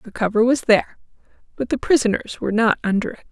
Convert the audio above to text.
The cover was there, but the prisoners were not under it.